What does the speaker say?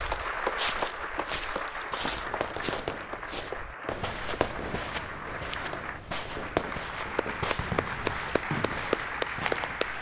(no speech)